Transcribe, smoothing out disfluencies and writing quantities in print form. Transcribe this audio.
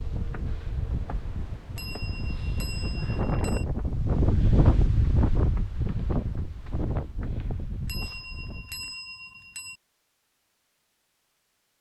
(no speech)